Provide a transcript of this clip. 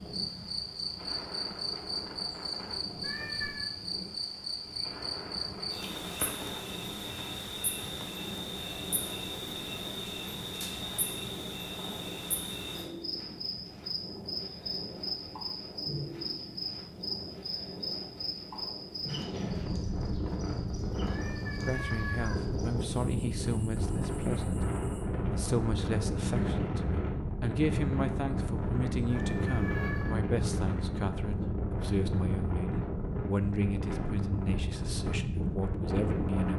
Bettering health. I'm sorry he's so much less pleasant, and so much less affectionate to me. And give him my thanks for permitting you to come. My best thanks, Catherine, observes my young lady, wondering at his pertinacious assertion of what was ever near